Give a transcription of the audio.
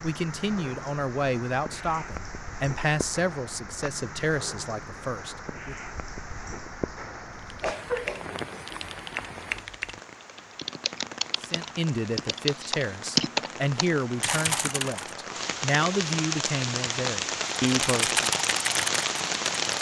We continued on our way without stopping and passed several successive terraces like the first. Descent ended at the 5th terrace, and here we turned to the left. Now the view became more varied.